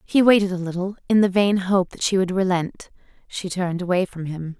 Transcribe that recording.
He waited a little, in the vain hope that she would relent. She turned away from him.